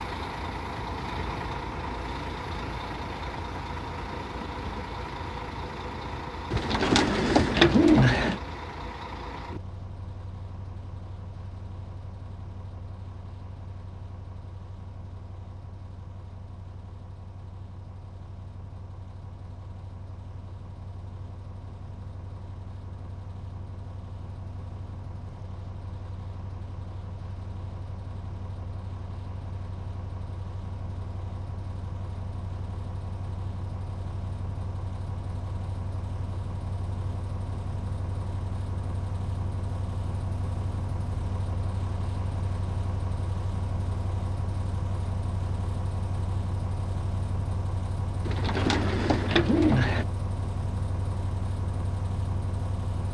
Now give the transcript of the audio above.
(no speech)